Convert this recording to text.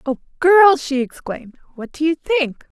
"Oh, girls," she exclaimed, "what do you think?